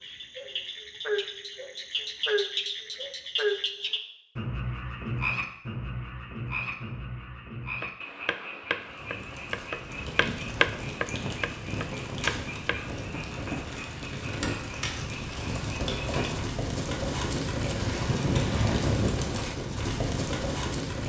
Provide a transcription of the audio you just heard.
(no speech)